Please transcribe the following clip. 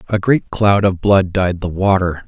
A great cloud of blood dyed the water.